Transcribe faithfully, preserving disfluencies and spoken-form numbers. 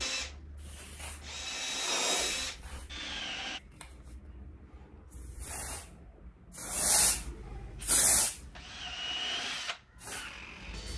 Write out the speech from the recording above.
(no speech)